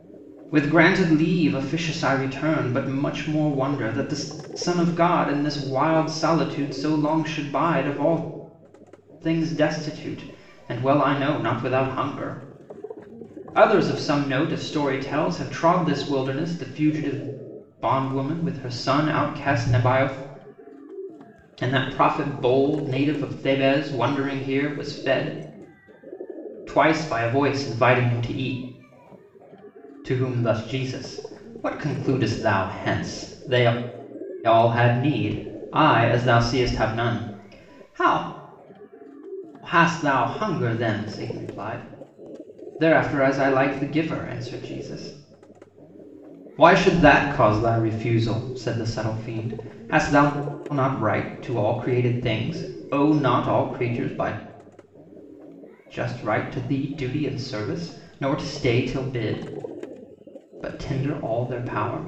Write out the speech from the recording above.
With granted leave officious I return, but much more wonder that the Son of God in this wild solitude so long should bide, of all things destitute, and well I know, not without hunger. Others of some note, as story tells, have trod this wilderness, the fugitive bondwoman with her son, outcast Nebaioth, and that prophet bold, native of Thebez, wandering here, was fed twice by a voice inviting him to eat. To whom thus Jesus, "What concludest thou hence? They all had need. I, as thou seest, have none." "How hast thou hunger then?" Satan replied. "Thereafter as I like the giver," answered Jesus. "Why should that cause thy refusal?" said the subtle fiend. "Hast thou not right to all created things? Owe not all creatures by just right to thee duty and service, nor to stay till bid, but tender all their power?